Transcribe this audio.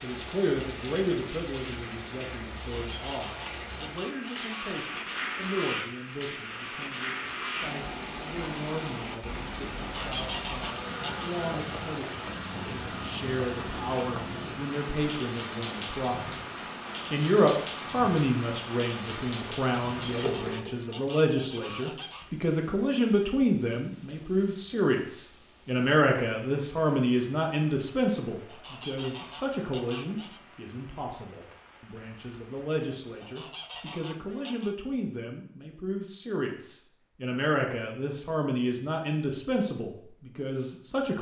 But it's clear that the greater the privilege of his executive authority are, the greater the temptation, the more the ambition becomes its sanction. We're learning that a recipient's spouse can flaunt courtesy so they can share the power when their patron has won the prize. In Europe, harmony must reign between the crown and the other branches of the legislature because a collision between them may prove serious. In America, this harmony is not indispensable because such a collision is impossible. Branches of the legislature because a collision between them may prove serious. In America, this harmony is not indispensable because such a